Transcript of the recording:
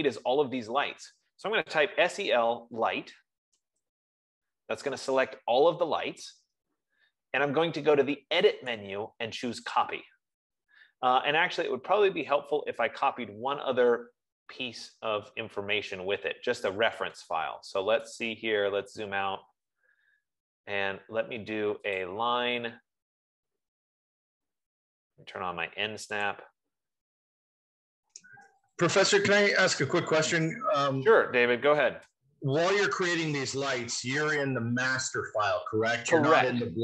is all of these lights. So I'm going to type SEL light. That's going to select all of the lights. And I'm going to go to the edit menu and choose copy. And actually, it would probably be helpful if I copied one other piece of information with it, just a reference file. So let's see here, let's zoom out. And let me do a line. Turn on my end snap. Professor, can I ask a quick question? Sure, David, go ahead. While you're creating these lights, you're in the master file, correct? You're not in the